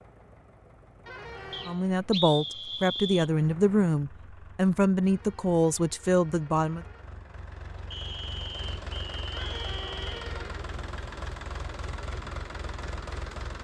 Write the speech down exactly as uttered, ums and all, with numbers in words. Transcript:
Fumbling at the bolt, crept to the other end of the room, and from beneath the coals which filled the bottom of